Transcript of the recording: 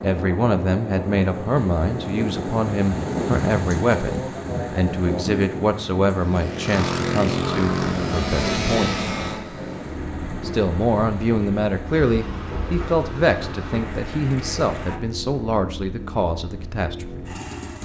Every one of them had made up her mind to use upon him her every weapon, and to exhibit whatsoever might chance to constitute her best point. Still more, on viewing the matter clearly, he felt vexed to think that he himself had been so largely the cause of the catastrophe.